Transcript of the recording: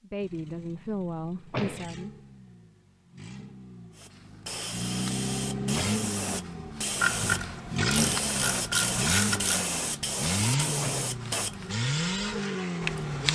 Baby doesn't feel well, he said.